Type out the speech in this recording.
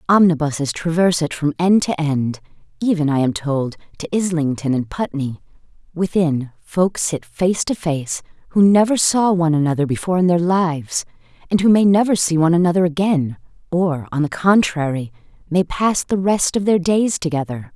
Omnibuses traverse it from end to end, even, I am told, to Islington and Putney. Within, folks sit face to face who never saw one another before in their lives, and who may never see one another again, or, on the contrary, may pass the rest of their days together.